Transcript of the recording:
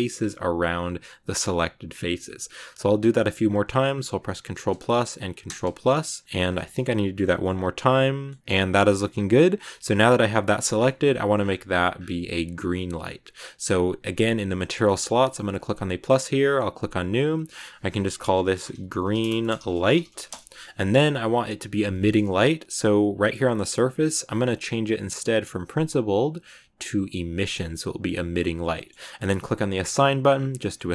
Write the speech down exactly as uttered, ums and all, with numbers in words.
spaces around the selected faces. So I'll do that a few more times. So I'll press Control plus and Control plus, and I think I need to do that one more time, and that is looking good. So now that I have that selected, I want to make that be a green light. So again, in the material slots, I'm going to click on the plus here. I'll click on new. I can just call this green light. And then I want it to be emitting light. So right here on the surface, I'm going to change it instead from principled to emission, so it'll be emitting light. And then click on the assign button just to